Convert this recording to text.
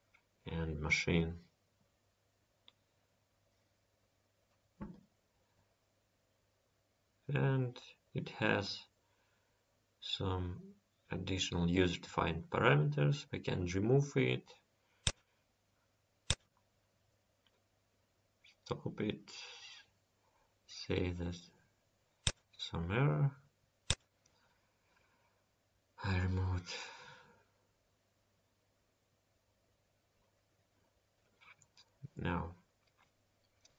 and machine. And it has some additional user-defined parameters. We can remove it, stop it, say that some error. I removed now.